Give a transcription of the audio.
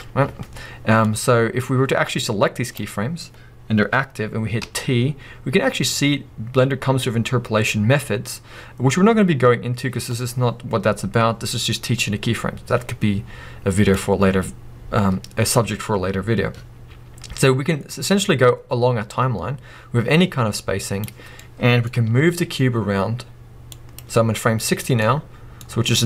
right? So if we were to actually select these keyframes and they're active and we hit T, we can actually see Blender comes with interpolation methods, which we're not going to be going into because this is not what that's about. This is just teaching the keyframes. That could be a video for later, a subject for a later video. So we can essentially go along a timeline with any kind of spacing, and we can move the cube around. So I'm in frame 60 now, so which is